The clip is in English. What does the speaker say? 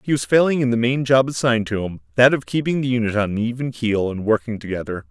He was failing in the main job assigned to him, that of keeping the unit on an even keel and working together.